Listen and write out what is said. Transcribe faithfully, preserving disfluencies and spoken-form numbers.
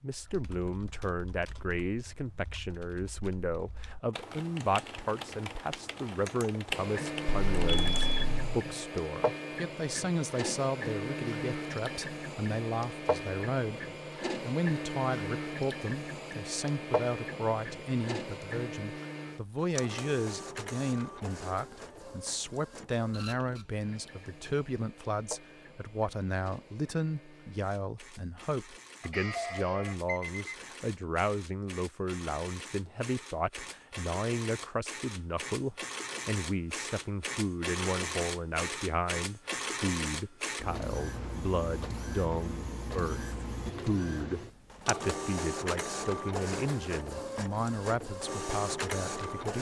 Mister Bloom turned at Gray's confectioner's window of unbought tarts and passed the Reverend Thomas Punlin's bookstore. Yet they sang as they sold their rickety death traps, and they laughed as they rode. And when the tide Rip caught them, they sank without a cry to any but the Virgin. The voyageurs again embarked and swept down the narrow bends of the turbulent floods at what are now Lytton, Yale and Hope. Against John Long's, a drowsing loafer lounged in heavy thought, gnawing a crusted knuckle, and we stuffing food in one hole and out behind. Food, child, blood, dung, earth, food. Have to feed it like stoking an engine. Minor rapids were passed without difficulty.